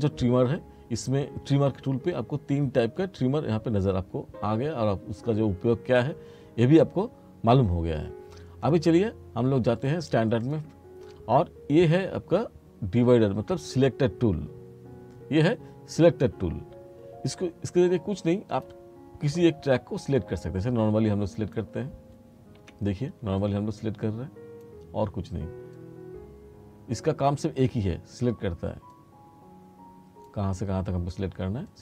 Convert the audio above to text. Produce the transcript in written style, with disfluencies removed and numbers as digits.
जो ट्रिमर है, इसमें ट्रिमर के टूल पे आपको 3 टाइप का ट्रिमर यहाँ पे नज़र आपको आ गया और उसका जो उपयोग क्या है ये भी आपको मालूम हो गया है। अभी चलिए हम लोग जाते हैं स्टैंडर्ड में, और ये है आपका डिवाइडर मतलब सिलेक्टेड टूल। ये है सिलेक्टेड टूल। इसके जरिए कुछ नहीं, आप किसी एक ट्रैक को सिलेक्ट कर सकते हैं। जैसे नॉर्मली हम लोग सिलेक्ट करते हैं, देखिए नॉर्मली हम लोग सिलेक्ट कर रहे हैं और कुछ नहीं। इसका काम सिर्फ एक ही है, सिलेक्ट करता है, कहाँ से कहाँ तक हमको सिलेक्ट करना है।